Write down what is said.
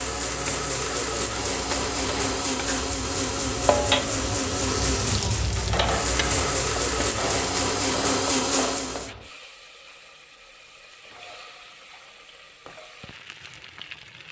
(no speech)